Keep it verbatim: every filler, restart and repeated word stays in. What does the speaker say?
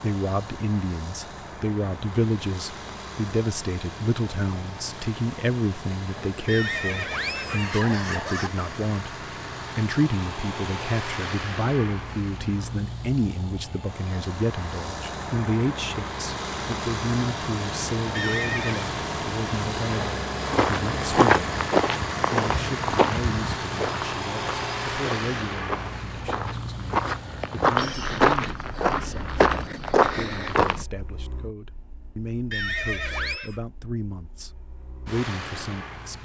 They robbed Indians. They robbed villages. They devastated little towns, taking everything that they cared for and burning what they did not want, and treating the people they captured with viler cruelties than any in which the buccaneers had yet indulged. Now the eight ships with their human crews sailed warily along toward Maracaibo. They could not swim, and the ship was more useful than ever she was. Before the regular war conditions was made, the claims of the wounded were to be satisfied according to the established code. Remained on the coast about three months, waiting for some